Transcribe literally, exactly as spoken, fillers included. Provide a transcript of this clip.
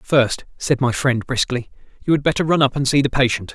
"First," said my friend briskly, "you had better run up and see the patient.